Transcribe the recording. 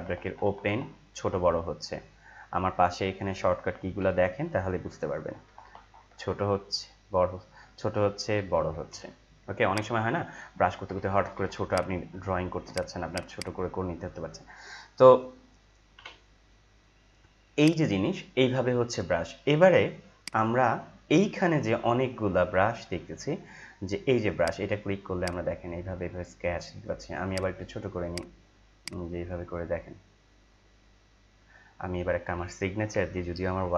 bracket open ছোট বড় হচ্ছে আমার পাশে এখানে শর্টকাট কিগুলো দেখেন তাহলে বুঝতে পারবেন ছোট হচ্ছে বড় হচ্ছে ওকে অনেক সময় হয় না ব্রাশ করতে করতে হঠাৎ করে ছোট আপনি ড্রয়িং করতে যাচ্ছেন আপনার ছোট করে নিতে হতে পারছেন তো এই যে জিনিস এইভাবে হচ্ছে ব্রাশ এবারে আমরা এইখানে যে অনেকগুলা ব্রাশ দেখতেছি যে এই যে ব্রাশ এটা ক্লিক করলে আমরা দেখেন এইভাবে স্কেচ দিতে পাচ্ছি আমি আবার একটু ছোট করে নিই যে এইভাবে করে দেখেন আমি এবার একটা আমার সিগনেচার দিয়ে যদিও আমার